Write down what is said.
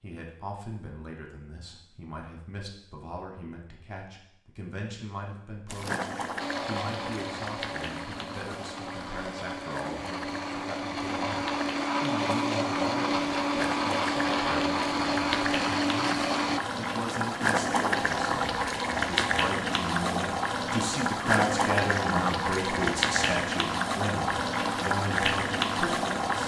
He had often been later than this. He might have missed the volor he meant to catch. The convention might have been prolonged. He might be exhausted and think it better to sleep in Paris after all. It wasn't to see the crowds gathering around the great Woods statue of Flynn.